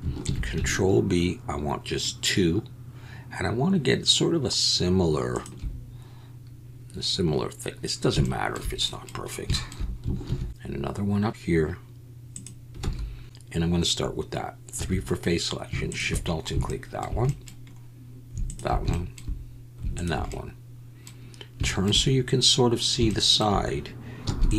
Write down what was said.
Control B, I want just 2, and I want to get sort of a similar thickness. Doesn't matter if it's not perfect. And another one up here, and I'm going to start with that. 3 for face selection, Shift Alt and click that one, and that one. Turn so you can sort of see the side